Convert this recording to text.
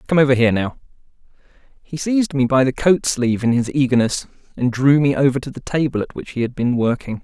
Come over here now." He seized me by the coat sleeve in his eagerness, and drew me over to the table at which he had been working.